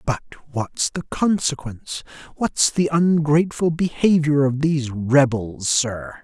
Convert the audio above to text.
But what's the consequence? What's the ungrateful behavior of these rebels, sir?